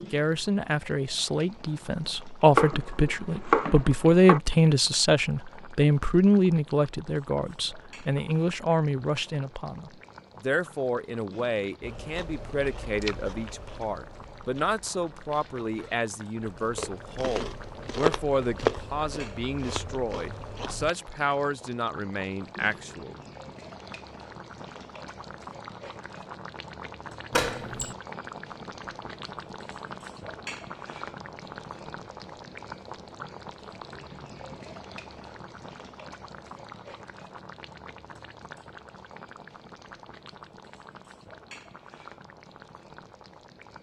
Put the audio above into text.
Garrison, after a slight defense, offered to capitulate, but before they obtained a cessation, they imprudently neglected their guards, and the English army rushed in upon them. Therefore, in a way, it can be predicated of each part, but not so properly as the universal whole. Wherefore, the composite being destroyed, such powers do not remain actual.